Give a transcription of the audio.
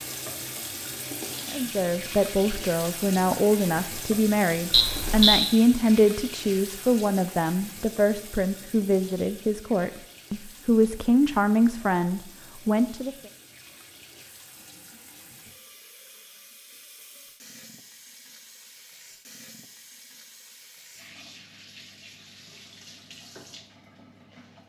I observed that both girls were now old enough to be married, and that he intended to choose for one of them the first prince who visited his court, who was King Charming's friend, went to the